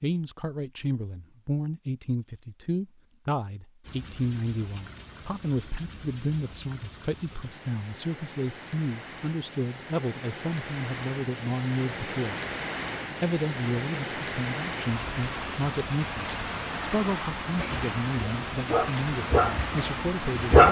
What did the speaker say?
James Cartwright Chamberlain, born 1852, died 1891. Coffin was packed to the brim with sawdust, tightly pressed down. The surface lay smooth, understood, leveled as some hand had leveled it long years before. Evidently related to transactions at market entries. Spargo caught glimpses of money that were familiar to him. Mr. Quarterpage was